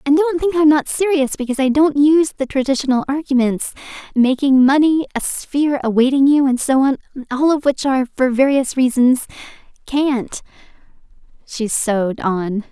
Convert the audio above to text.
And don't think I'm not serious because I don't use the traditional arguments. Making money, a sphere awaiting you, and so on, all of which are, for various reasons, can't. She sewed on.